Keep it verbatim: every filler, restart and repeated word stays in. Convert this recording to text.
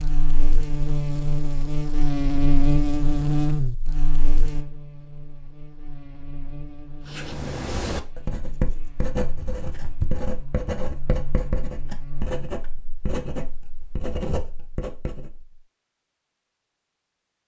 (no speech)